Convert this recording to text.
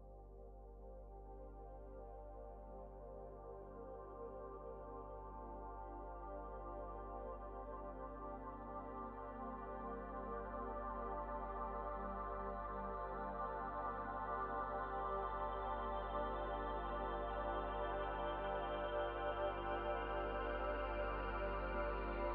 (no speech)